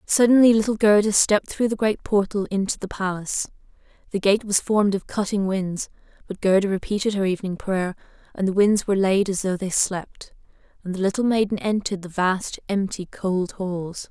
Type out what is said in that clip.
Suddenly little Gerda stepped through the great portal into the palace. The gate was formed of cutting winds, but Gerda repeated her evening prayer, and the winds were laid as though they slept, and the little maiden entered the vast, empty, cold halls.